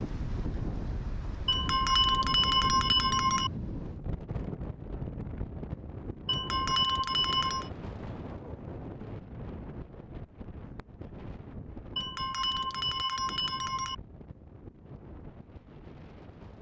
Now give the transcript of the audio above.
(no speech)